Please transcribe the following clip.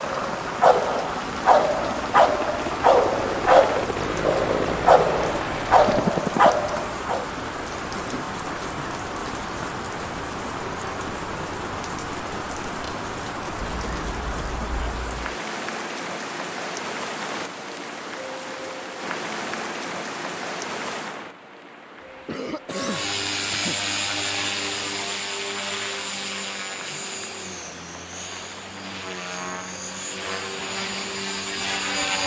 (no speech)